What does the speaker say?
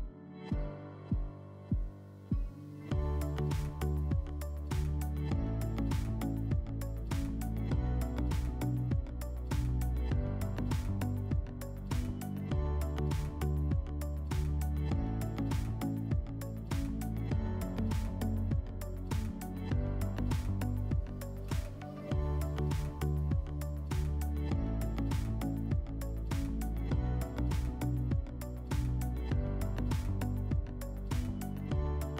(no speech)